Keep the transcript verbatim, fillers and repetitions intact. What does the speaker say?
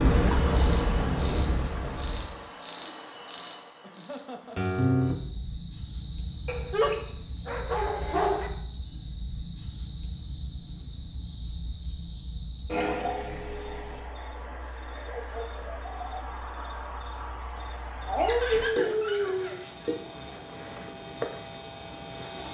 (no speech)